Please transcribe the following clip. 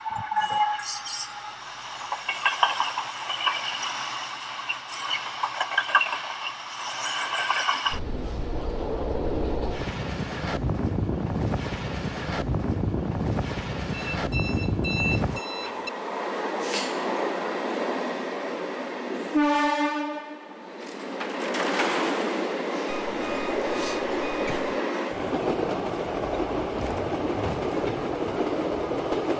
(no speech)